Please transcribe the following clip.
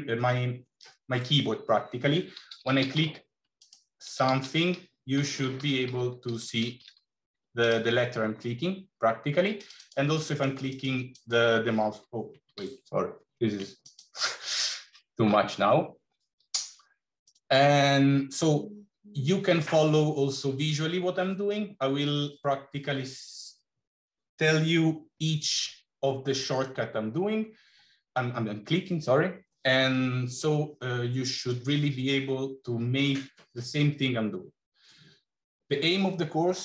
my keyboard practically. When I click something, you should be able to see the letter I'm clicking practically. And also if I'm clicking the mouse, oh, wait, sorry, this is too much now. And so you can follow also visually what I'm doing. I will practically tell you each of the shortcut I'm doing. I'm clicking, sorry. And so you should really be able to make the same thing I'm doing. The aim of the course